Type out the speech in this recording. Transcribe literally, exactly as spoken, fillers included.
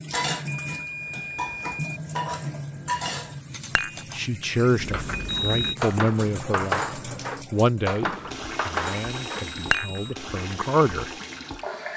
She cherished a frightful memory of her life. One day, a man had beheld her garter.